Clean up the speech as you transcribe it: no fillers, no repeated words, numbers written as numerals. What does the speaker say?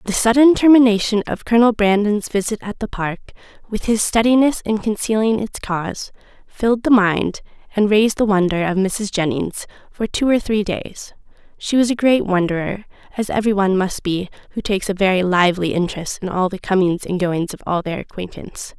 The sudden termination of Colonel Brandon's visit at the park, with his steadiness in concealing its cause, filled the mind and raised the wonder of Mrs. Jennings for 2 or 3 days. She was a great wonderer, as everyone must be who takes a very lively interest in all the comings and goings of all their acquaintance.